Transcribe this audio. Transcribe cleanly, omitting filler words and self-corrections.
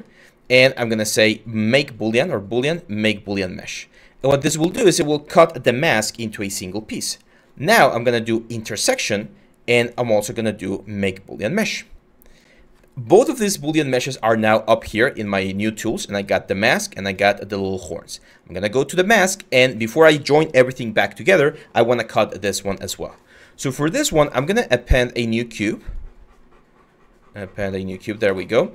And I'm going to say make boolean or boolean make boolean mesh. And what this will do is it will cut the mask into a single piece. Now I'm going to do intersection, and I'm also going to do make boolean mesh. Both of these boolean meshes are now up here in my new tools, and I got the mask and I got the little horns. I'm going to go to the mask, and before I join everything back together, I want to cut this one as well. So for this one, I'm going to append a new cube. There we go.